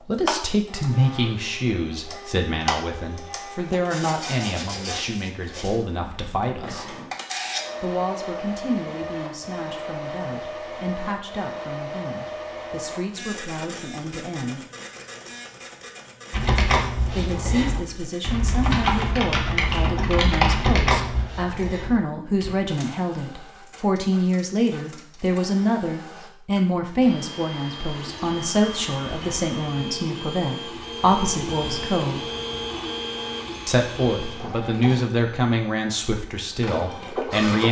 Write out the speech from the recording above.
"Let us take to making shoes," said Manawyddan, "for there are not any among the shoemakers bold enough to fight us." The walls were continually being smashed from without and patched up from within. The streets were plowed from end to end. They had seized this position some time before and called it Bohem's Post, after the colonel whose regiment held it. 14 years later, there was another and more famous Bohem's Post on the south shore of the St. Lawrence near Quebec, opposite Wolfe's Cove. Set forth, but the news of their coming ran swifter still, and